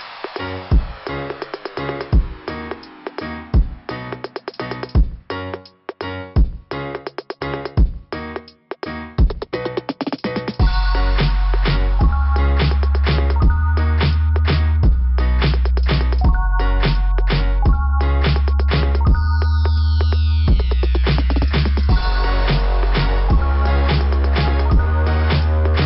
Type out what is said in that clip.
(no speech)